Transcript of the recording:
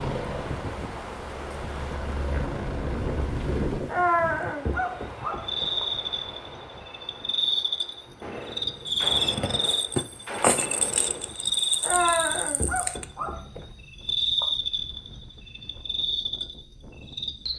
(no speech)